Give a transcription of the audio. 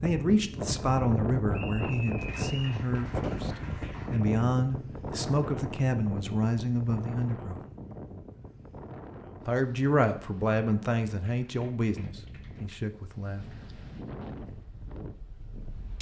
They had reached the spot on the river where he had seen her first, and beyond, the smoke of the cabin was rising above the undergrowth. "Served you right for blabbing things that ain't your business," he shook with laughter.